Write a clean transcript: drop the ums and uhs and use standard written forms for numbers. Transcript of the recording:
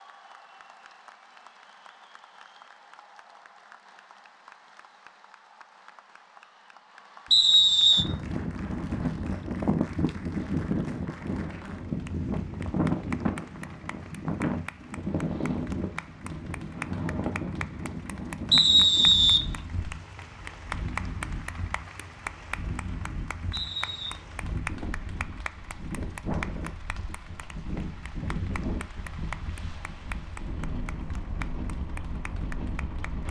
(no speech)